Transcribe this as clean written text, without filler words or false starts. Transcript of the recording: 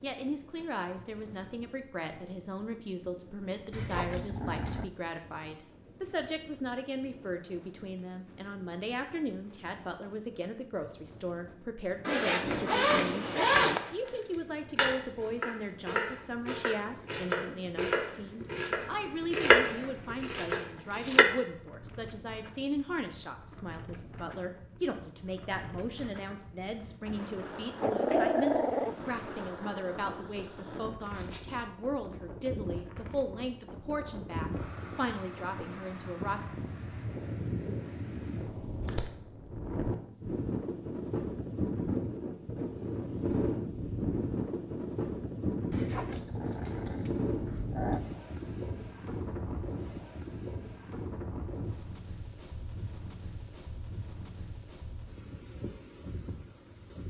Yet in his clear eyes there was nothing of regret at his own refusal to permit the desire of his life to be gratified. The subject was not again referred to between them, and on Monday afternoon Tad Butler was again at the grocery store, prepared for the race with his morning trip. "Do you think you would like to go with the boys on their jaunt this summer?" she asked, innocently enough it seemed. "I really believe you would find pleasure in driving a wooden horse, such as I have seen in harness shops," smiled Mrs. Butler. "You don't need to make that motion," announced Ned, springing to his feet full of excitement. Grasping his mother about the waist with both arms, Tad whirled her dizzily the full length of the porch and back, finally dropping her into a rock.